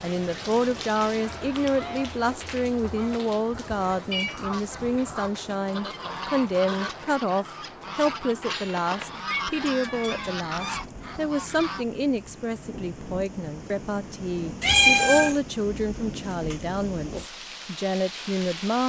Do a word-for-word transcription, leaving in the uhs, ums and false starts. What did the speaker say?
And in the thought of Darius ignorantly blustering within the walled garden in the spring sunshine, condemned, cut off, helpless at the last, pitiable at the last, there was something inexpressibly poignant repartee with all the children from Charlie downwards. Janet humoured Ma.